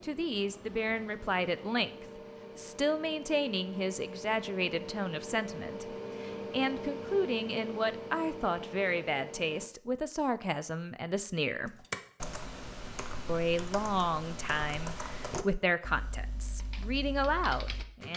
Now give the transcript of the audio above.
To these the Baron replied at length, still maintaining his exaggerated tone of sentiment, and concluding in what I thought very bad taste with a sarcasm and a sneer. For a long time with their contents, reading aloud